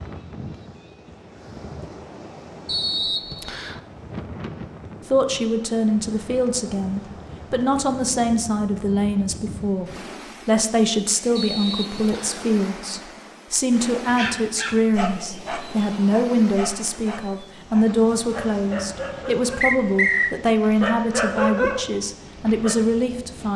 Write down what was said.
Thought she would turn into the fields again, but not on the same side of the lane as before, lest they should still be Uncle Pullet's fields. Seemed to add to its dreariness. They had no windows to speak of, and the doors were closed. It was probable that they were inhabited by witches, and it was a relief to find